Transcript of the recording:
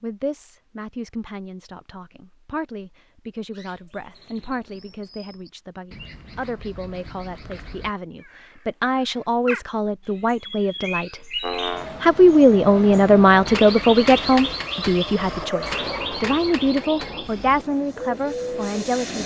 With this, Matthew's companion stopped talking, partly because she was out of breath, and partly because they had reached the buggy. Other people may call that place the Avenue, but I shall always call it the White Way of Delight. Have we really only another mile to go before we get home? Do if you had the choice. Divinely beautiful, or dazzlingly clever, or angelically